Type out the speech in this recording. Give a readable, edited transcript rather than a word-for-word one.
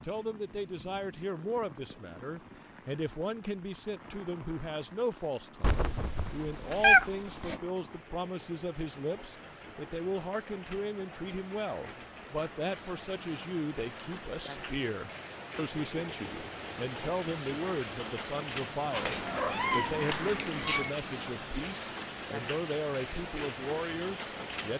Tell them that they desire to hear more of this matter, and if one can be sent to them who has no false tongue, who in all things fulfills the promises of his lips, that they will hearken to him and treat him well, but that for such as you they keep a spear. Those who sent you, and tell them the words of the sons of fire, that they have listened to the message of peace, and though they are a people of warriors, yet